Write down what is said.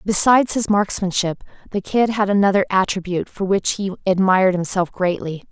Besides his marksmanship, the kid had another attribute for which he admired himself greatly.